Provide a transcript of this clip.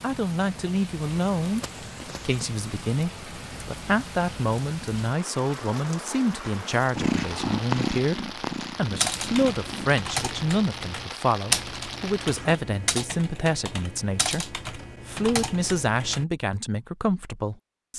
I don't like to leave you alone, Casey was beginning, but at that moment a nice old woman who seemed to be in charge of the waiting room appeared, and with a flood of French which none of them could follow, but which was evidently sympathetic in its nature, flew at Mrs. Ashe and began to make her comfortable.